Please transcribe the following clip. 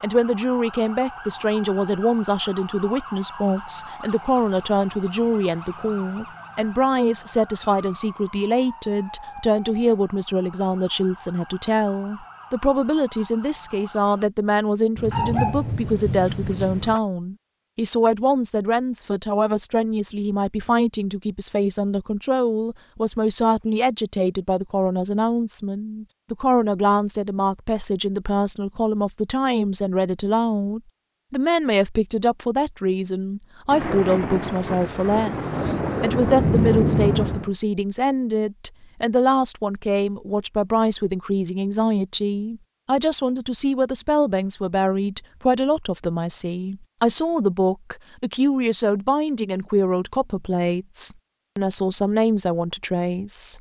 and when the jury came back, the stranger was at once ushered into the witness box, and the coroner turned to the jury and the court. And Bryce, satisfied and secretly elated, turned to hear what Mr. Alexander Chilson had to tell. The probabilities in this case are that the man was interested in the book because it dealt with his own town. He saw at once that Ransford, however strenuously he might be fighting to keep his face under control, was most certainly agitated by the coroner's announcement. The coroner glanced at a marked passage in the personal column of the Times and read it aloud. "The man may have picked it up for that reason. I've bought old books myself for less." And with that the middle stage of the proceedings ended, and the last one came, watched by Bryce with increasing anxiety. "I just wanted to see where the Spellbanks were buried, quite a lot of them, I see. I saw the book, a curious old binding and queer old copper plates. And I saw some names I want to trace.